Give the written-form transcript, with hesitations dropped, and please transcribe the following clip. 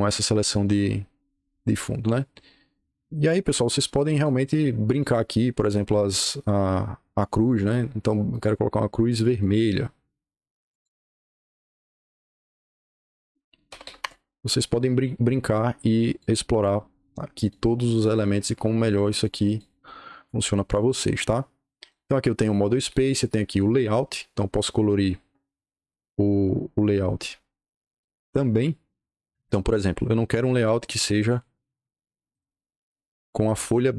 essa seleção de fundo, né? E aí, pessoal, vocês podem realmente brincar aqui, por exemplo, a cruz, né? Então, eu quero colocar uma cruz vermelha. Vocês podem brincar e explorar aqui todos os elementos e como melhor isso aqui funciona para vocês, tá? Então aqui eu tenho o Model Space, eu tenho aqui o Layout, então posso colorir o Layout também. Então, por exemplo, eu não quero um layout que seja com a folha